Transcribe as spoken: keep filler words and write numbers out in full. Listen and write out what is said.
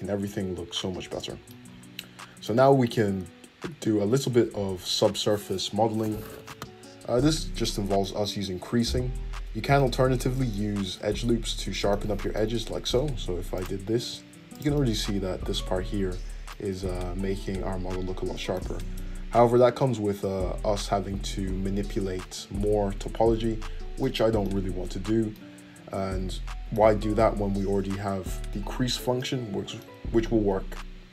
and everything looks so much better. So now we can do a little bit of subsurface modeling. Uh, this just involves us using creasing. You can alternatively use edge loops to sharpen up your edges like so. So if I did this, you can already see that this part here is uh, making our model look a lot sharper. However, that comes with uh, us having to manipulate more topology, which I don't really want to do. And why do that when we already have the crease function, which, which will work